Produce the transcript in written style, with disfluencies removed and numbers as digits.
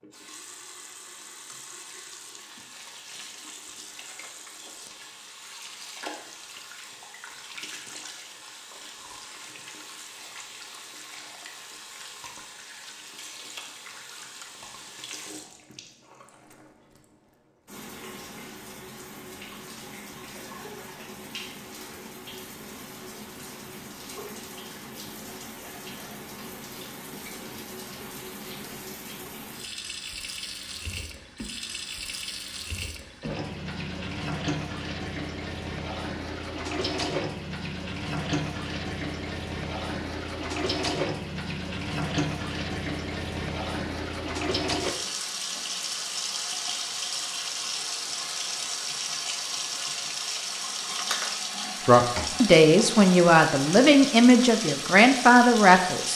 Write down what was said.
Days when you are the living image of your grandfather Raffles.